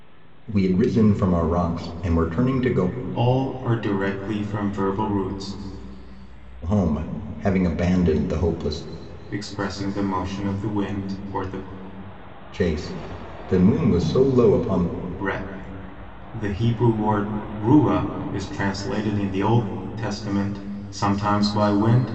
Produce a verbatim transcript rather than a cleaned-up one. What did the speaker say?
We had risen from our rocks and were turning to go. All are directly from verbal roots. Home, having abandoned the hopeless. Expressing the motion of the wind or the chase. The moon was so low upon breath. The Hebrew word ruah is translated in the Old Testament sometimes by wind,